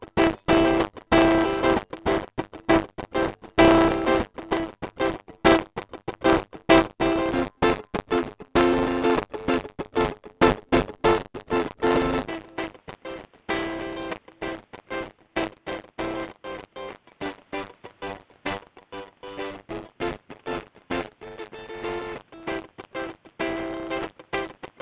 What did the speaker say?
(no speech)